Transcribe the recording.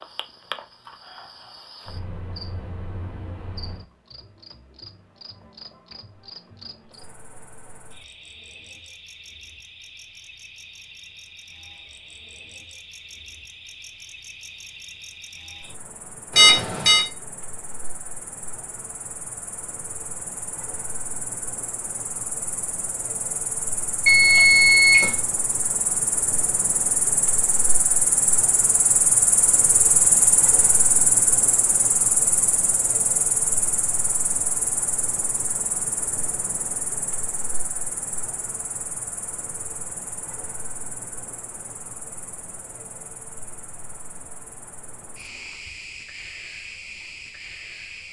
(no speech)